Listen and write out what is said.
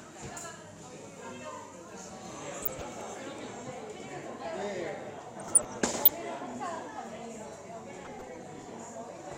(no speech)